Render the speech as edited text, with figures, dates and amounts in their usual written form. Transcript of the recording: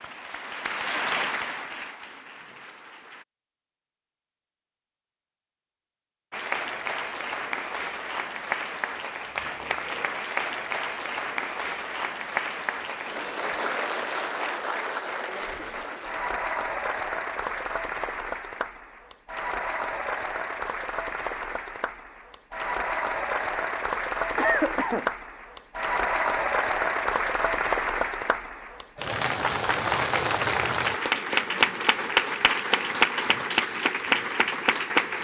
(no speech)